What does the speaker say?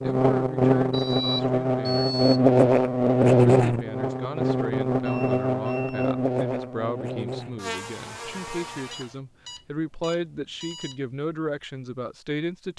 Banner's gone astray and found on a wrong path, and his brow became smooth again. Patriotism had replied that she could give no directions about state institutions